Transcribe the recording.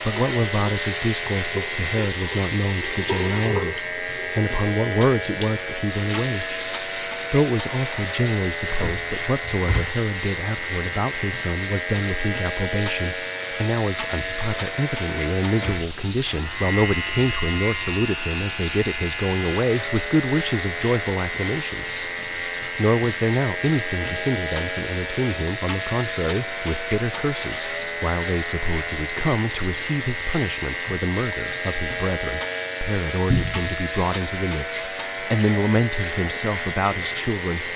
But what were Varus's discourses to Herod was not known to the generality, and upon what words it was that he went away. Though it was also generally supposed that whatsoever Herod did afterward about his son was done with his approbation, and now was Antipater evidently in a miserable condition, while nobody came to him nor saluted him as they did at his going away, with good wishes of joyful acclamations. Nor was there now anything to hinder them from entertaining him, on the contrary, with bitter curses, while they supposed he was come to receive his punishment for the murder of his brethren. Herod ordered him to be brought into the midst, and then lamented himself about his children,